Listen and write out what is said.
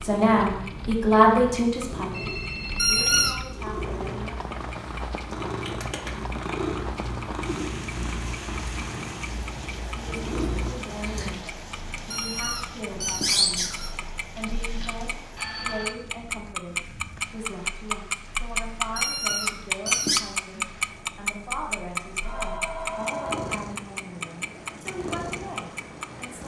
So now, he gladly tuned his pipe.